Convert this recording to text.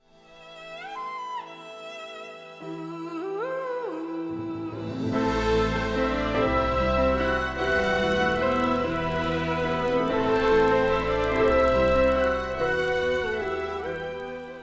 (no speech)